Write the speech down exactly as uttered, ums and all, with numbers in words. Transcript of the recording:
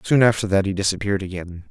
Soon after that he disappeared again.